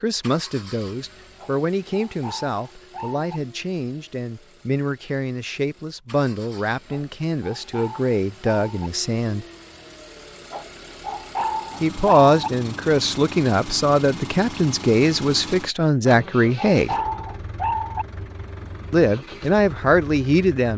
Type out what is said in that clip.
Chris must have dozed, for when he came to himself the light had changed, and men were carrying the shapeless bundle wrapped in canvas to a grave dug in the sand. He paused, and Chris, looking up, saw that the captain's gaze was fixed on Zachary Hay. "Liv and I have hardly heeded them,"